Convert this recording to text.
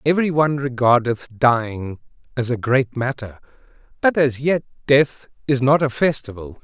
Everyone regardeth dying as a great matter, but as yet death is not a festival.